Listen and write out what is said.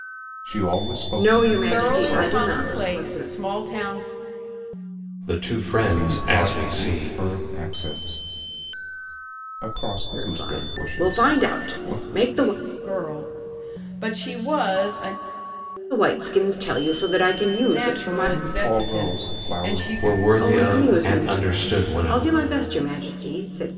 She always spoke. No, Your Majesty, I do not. Place, small town. The two friends, as we see, firm accents. Across the gooseberry bushes. We'll find out. Make the girl. But she was a... The Whiteskins tell you so that I can use it for my executive. And she were worthy of and understood one another. I'll do my best, Your Majesty, said